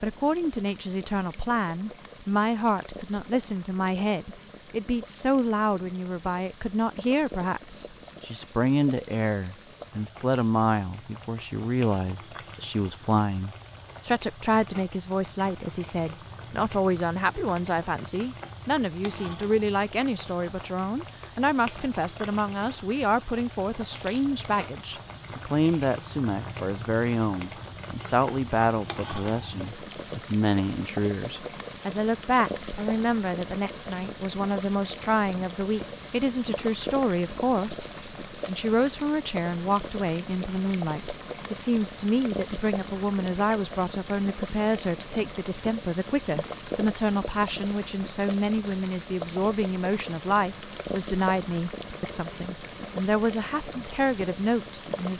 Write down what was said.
But according to nature's eternal plan, my heart could not listen to my head. It beat so loud when you were by it could not hear, perhaps." She sprang into air and fled a mile before she realized that she was flying. Shattuck tried to make his voice light as he said, "Not always unhappy ones, I fancy. None of you seem to really like any story but your own, and I must confess that among us we are putting forth a strange baggage." He claimed that sumac for his very own, and stoutly battled for possession with many intruders. As I look back, I remember that the next night was one of the most trying of the week. It isn't a true story, of course." And she rose from her chair and walked away into the moonlight. "It seems to me that to bring up a woman as I was brought up only prepares her to take the distemper the quicker. The maternal passion, which in so many women is the absorbing emotion of life, was denied me with something." And there was a half interrogative note in his